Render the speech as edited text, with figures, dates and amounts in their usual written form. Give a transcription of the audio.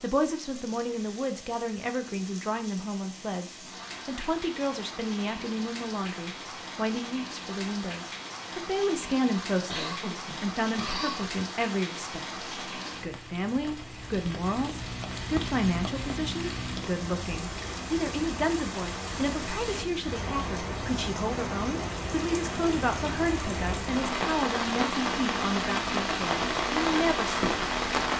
The boys have spent the morning in the woods gathering evergreens and drawing them home on sleds, and 20 girls are spending the afternoon in the laundry, winding sheets for the windows. The family scanned him closely and found him perfect in every respect. Good family, good morals, good financial position, good looking. These are Inuzanza boys, and if a privateer should attack her, could she hold her own? Could leave his clothes about for her to pick us, and his towels and messy feet on the back of the floor. He never spoke.